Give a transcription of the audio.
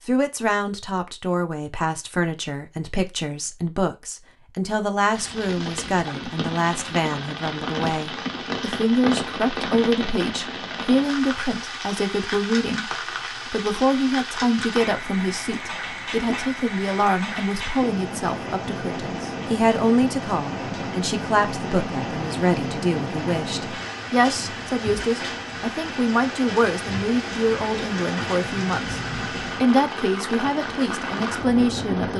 through its round-topped doorway past furniture and pictures and books, until the last room was gutted and the last van had rumbled away. The fingers crept over the page, feeling the print as if it were reading. But before he had time to get up from his seat, it had taken the alarm and was pulling itself up the curtains. He had only to call, and she clapped the book up and was ready to do what he wished. "Yes," said Eustace, "I think we might do worse than leave dear old England for a few months. In that case, we have at least an explanation of the